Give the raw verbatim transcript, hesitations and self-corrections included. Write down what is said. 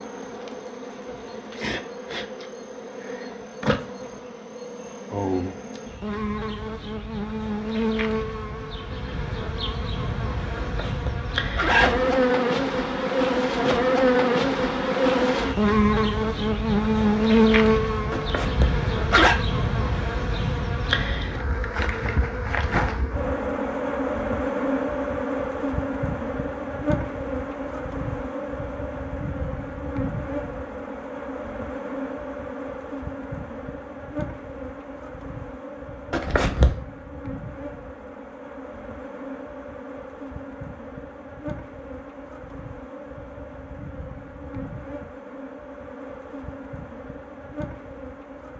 Oh,